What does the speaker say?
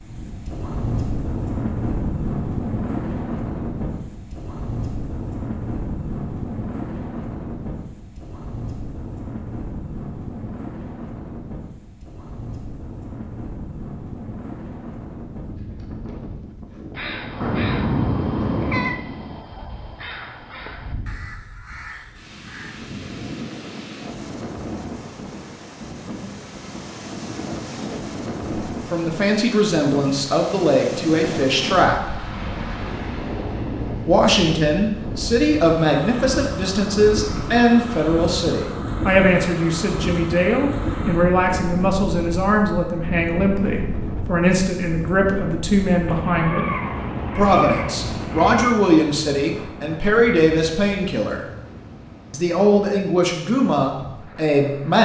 From the fancied resemblance of the lake to a fish trap. Washington, city of magnificent distances and federal city. I have answered you, said Jimmy Dale, and relaxing the muscles in his arms, let them hang limply for an instant in the grip of the two men behind it. Providence, Roger Williams City, and Perry Davis Painkiller. The Old English Guma, a